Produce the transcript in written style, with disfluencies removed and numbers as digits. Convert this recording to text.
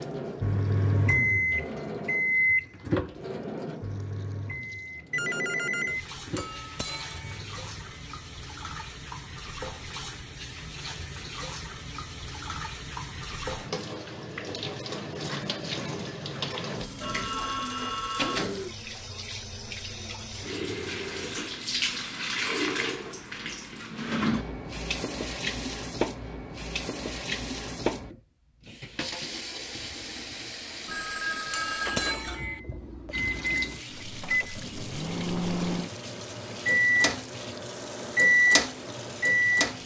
(no speech)